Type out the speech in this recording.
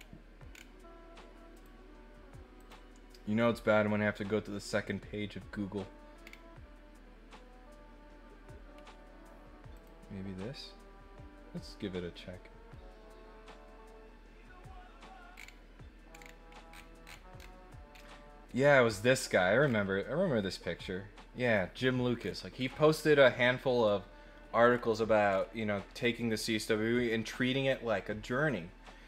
You know it's bad when I have to go to the second page of Google. Maybe this? Let's give it a check. Yeah, it was this guy. I remember this picture. Yeah, Jim Lucas. Like, he posted a handful of articles about, you know, taking the CSWE and treating it like a journey.